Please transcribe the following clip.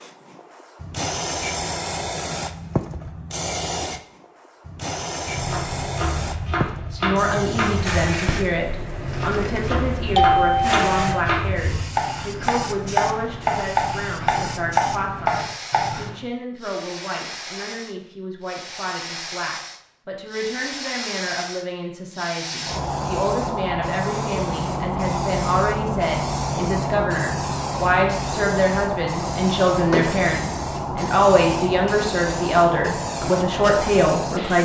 nor uneasy to them to hear it. On the tips of his ears were a few long black hairs. His coat was yellowish to reddish brown, with dark spots on it. His chin and throat were white, and underneath he was white spotted with black. But to return to their manner of living in society. The oldest man of every family, as has been already said, is its governor. Wives serve their husbands, and children their parents, and always the younger serves the elder. With a short tail, replied